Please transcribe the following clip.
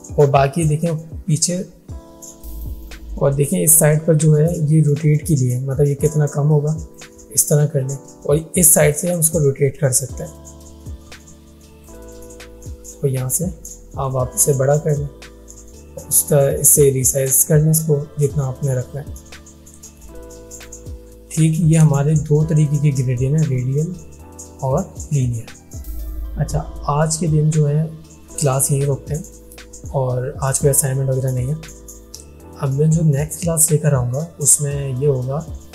और बाकी देखें पीछे, और देखें इस साइड पर जो है ये रोटेट के लिए, मतलब ये कितना कम होगा, इस तरह कर लें और इस साइड से हम उसको रोटेट कर सकते हैं। तो यहाँ से आप वापस से बड़ा कर लें, उसका इससे रिसाइज कर लें इसको जितना आपने रखना है। ठीक, ये हमारे दो तरीके के ग्रेडियंट हैं, रेडियल और लीनियर। अच्छा, आज के दिन जो है क्लास यहीं रोकते हैं और आज कोई असाइनमेंट वगैरह नहीं है। अब मैं जो नेक्स्ट क्लास लेकर आऊँगा उसमें ये होगा